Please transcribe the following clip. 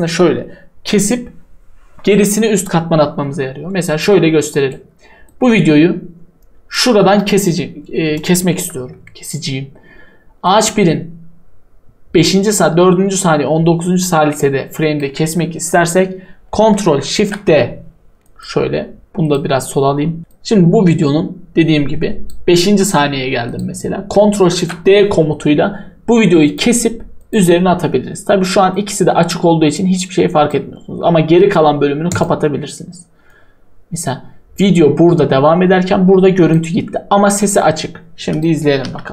şöyle kesip gerisini üst katmana atmamıza yarıyor. Mesela şöyle gösterelim. Bu videoyu şuradan kesmek istiyorum. Keseceğim. Ağaç 1'in 4. saniye 19. salisede frame'de kesmek istersek Ctrl Shift D, şöyle bunu da biraz sola alayım. Şimdi bu videonun dediğim gibi 5. saniyeye geldim mesela. Ctrl Shift D komutuyla bu videoyu kesip üzerine atabiliriz. Tabi şu an ikisi de açık olduğu için hiçbir şey fark etmiyorsunuz. Ama geri kalan bölümünü kapatabilirsiniz. Mesela video burada devam ederken burada görüntü gitti. Ama sesi açık. Şimdi izleyelim bakalım.